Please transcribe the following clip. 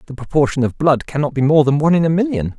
The proportion of blood cannot be more than 1 in a million.